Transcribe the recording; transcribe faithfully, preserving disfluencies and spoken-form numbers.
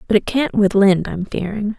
But it can't with Lind, I'm fearing.